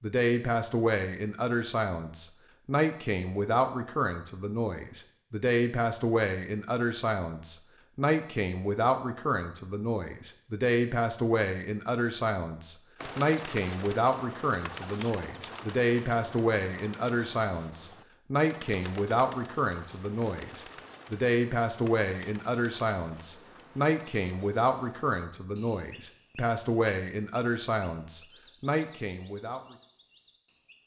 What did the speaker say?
The day passed away in utter silence. Night came without recurrence of the noise. The day passed away in utter silence. Night came without recurrence of the noise. The day passed away in utter silence. Night came without recurrence of the noise. The day passed away in utter silence. Night came without recurrence of the noise. The day passed away in utter silence. Night came without recurrence of the noise. Passed away in utter silence. Night came without